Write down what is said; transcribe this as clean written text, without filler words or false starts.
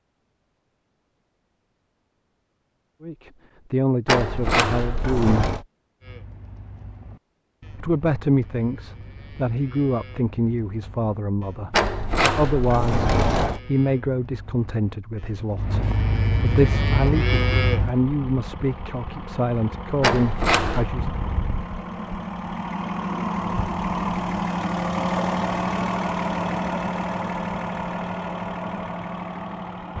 Week, the only daughter of the Halldoom. It were better, methinks, that he grew up thinking you his father and mother. Otherwise he may grow discontented with his lot. But this I leave with you, and you must speak or keep silent, according as you